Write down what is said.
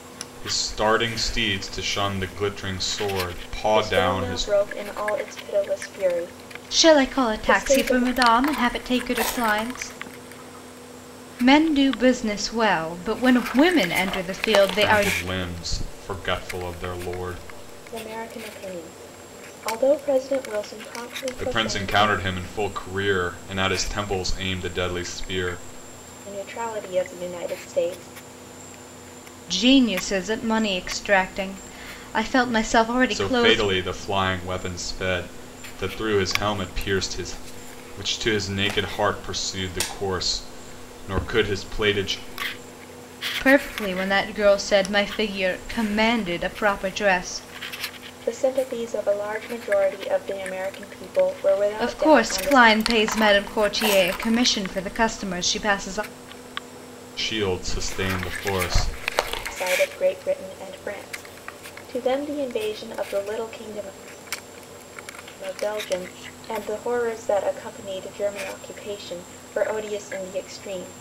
His starting steeds, to shun the glitt'ring sword, paw down his broke in all its pitiless fury. Shall I call a taxi for Madame and have it take her to Klein's? Men do business well, but when women enter the field, they are limbs, forgetful of their lord. The American opinion. Although President Wilson promptly the prince encountered him in full career, and at his temples aimed a deadly spear. The neutrality of the United States. Genius isn't money extracting. I felt myself already so close. So fatally the flying weapon sped, that through his helmet pierced his, which to his naked heart pursued the course, nor could his platage perfectly when that girl said my figure commanded a proper dress. The sympathies of a large majority of the American people were without Of course, Klein pays Madame Courtier a commission for the customers she passes on. Shield sustained the force. Side of Great Britain and France. To them the invasion of the little kingdom of Belgium and the horrors that accompanied German occupation were odious in the extreme.